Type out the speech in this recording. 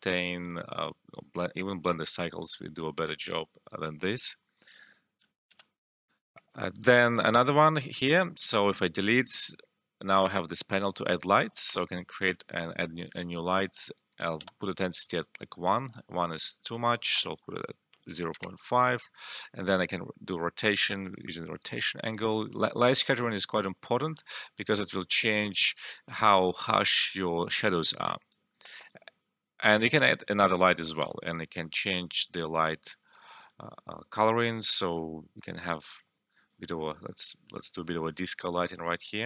obtain even Blender Cycles will do a better job than this. Then another one here. So if I delete, now I have this panel to add lights. So I can create and add a new light. I'll put intensity at like 1. 1 is too much, so I'll put it at 0.5, and then I can do rotation using the rotation angle. Light scattering is quite important because it will change how harsh your shadows are. And you can add another light as well, and you can change the light coloring, so you can have a bit of a, let's do a bit of a disco lighting right here.